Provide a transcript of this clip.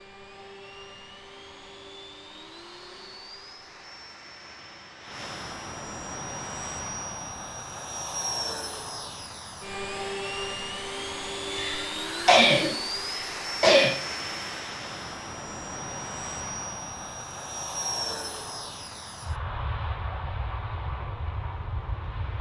(no speech)